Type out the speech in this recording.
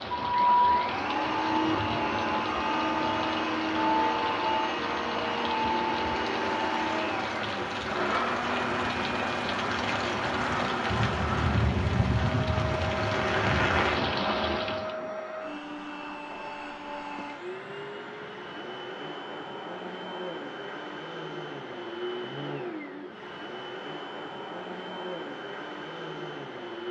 (no speech)